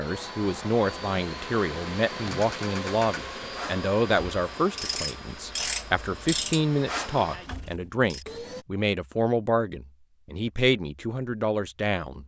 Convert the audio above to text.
who was north buying material, met me walking in the lobby, and though that was our first acquaintance, after 15 minutes' talk and a drink, we made a formal bargain, and he paid me $200 down